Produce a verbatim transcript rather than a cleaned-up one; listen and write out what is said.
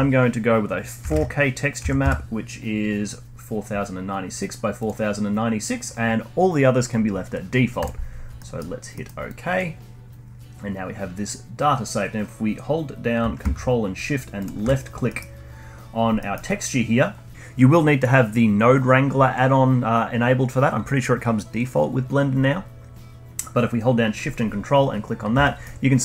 I'm going to go with a four K texture map, which is four thousand ninety-six by four thousand ninety-six, and all the others can be left at default. So let's hit OK. And now we have this data saved. Now if we hold down Control and Shift and left click on our texture here, you will need to have the Node Wrangler add-on uh, enabled for that. I'm pretty sure it comes default with Blender now. But if we hold down Shift and Control and click on that, you can